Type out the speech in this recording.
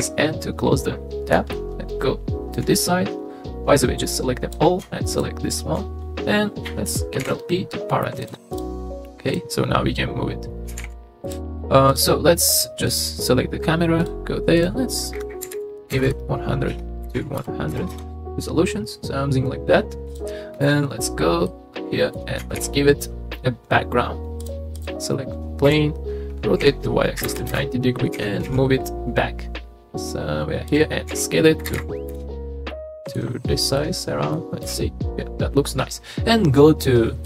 and to close the tab and go to this side. By the way, just select them all and select this one, and let's Ctrl-P to parent it. Okay, so now we can move it. So let's just select the camera, go there, let's give it 100 to 100 resolutions, something like that. And let's go here and let's give it a background. Select plane, rotate the y-axis to 90 degrees and move it back somewhere here and scale it to this size around. Let's see, yeah, that looks nice. And go to